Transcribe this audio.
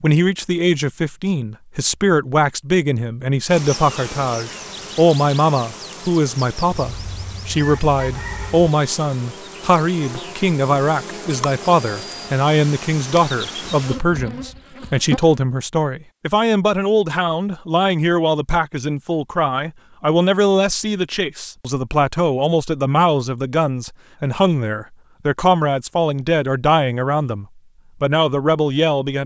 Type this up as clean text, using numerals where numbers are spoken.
When he reached the age of 15, his spirit waxed big in him, and he said to Fakhr-Taj, "O my mama, who is my papa?" She replied, "O my son, Gharib, king of Iraq, is thy father, and I am the king's daughter of the Persians." And she told him her story. "If I am but an old hound, lying here while the pack is in full cry, I will nevertheless see the chase of the plateau almost at the mouths of the guns, and hung there, their comrades falling dead or dying around them. But now the rebel yell began